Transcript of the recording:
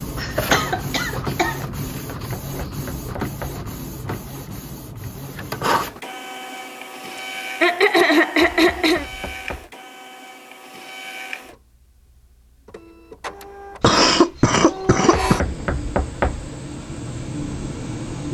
(no speech)